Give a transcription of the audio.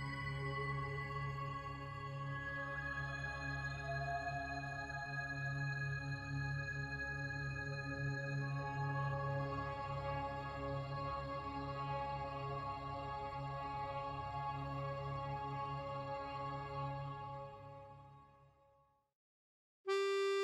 (no speech)